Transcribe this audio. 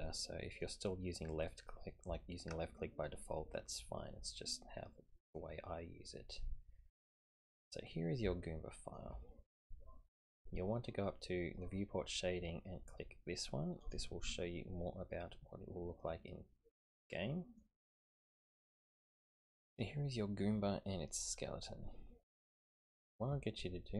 So if you're still using left click, like using left click by default, that's fine. It's just how the way I use it. So here is your Goomba file. You'll want to go up to the viewport shading and click this one. This will show you more about what it will look like in game. Here is your Goomba and its skeleton. What I'll get you to do